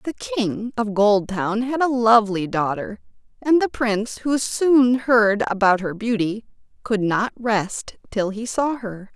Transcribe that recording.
The king of Goldtown had a lovely daughter, and the prince, who soon heard about her beauty, could not rest till he saw her.